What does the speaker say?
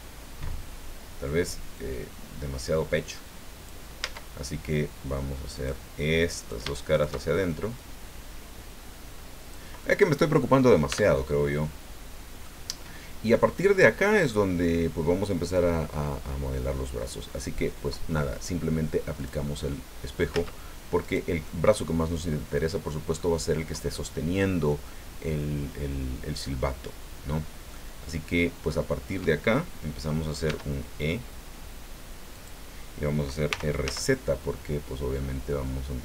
tal vez demasiado pecho. Así que vamos a hacer estas dos caras hacia adentro. Es que me estoy preocupando demasiado, creo yo. Y a partir de acá es donde pues vamos a empezar a modelar los brazos. Así que pues nada, simplemente aplicamos el espejo, porque el brazo que más nos interesa por supuesto va a ser el que esté sosteniendo el silbato, ¿no? Así que pues a partir de acá empezamos a hacer un E y vamos a hacer RZ, porque pues obviamente vamos a